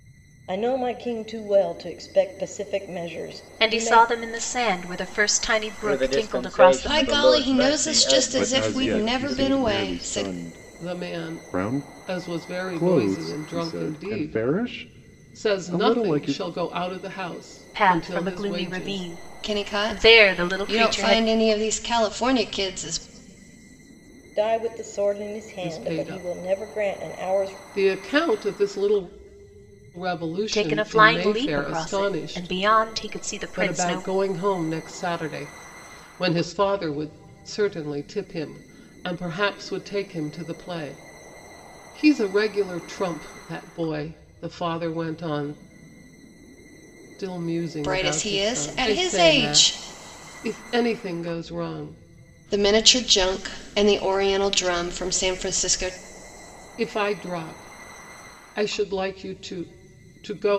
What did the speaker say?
I know my king too well to expect pacific measures. And he saw them in the sand where the first tiny brook tinkled across the... By golly, he knows us just as if we'd never been away, said the man, Brown, as was very noisy and drunk indeed. And fairish? Says nothing shall go out of the house until from a gloomy ravine. Kennicott, there the little creature... You don't find any of these California kids as... Die with the sword in his hand, but he will never grant an hour's... The account of this little revolution taken a flying leap across it, and beyond he could see the prince about going home next Saturday, when his father would certainly tip him, and perhaps would take him to the play. He's a regular trump, that boy, the father went on, still musing. Bright as he is, at his age. If anything goes wrong. The miniature junk and the oriental drum from San Francisco. If I drop, I should like you to go